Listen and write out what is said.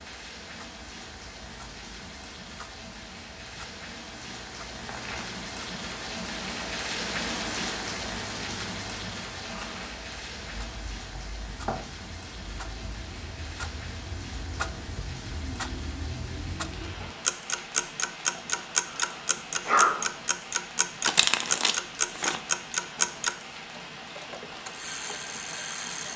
(no speech)